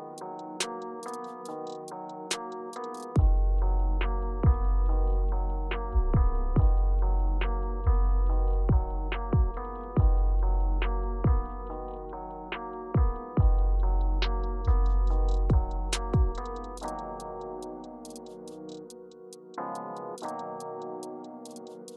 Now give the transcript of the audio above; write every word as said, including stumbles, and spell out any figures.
(no speech)